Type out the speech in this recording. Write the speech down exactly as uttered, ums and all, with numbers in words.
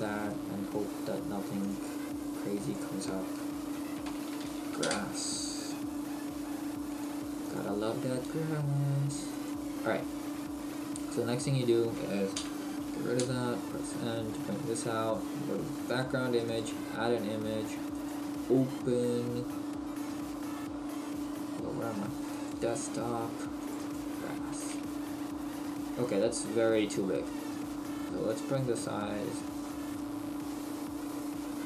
that and hope that nothing crazy comes up. Grass. Gotta love that grass. Alright. So the next thing you do is get rid of that, press N to bring this out, go to the background image, add an image, open, well, where am I? Desktop, grass. Okay, that's very too big. So let's bring the size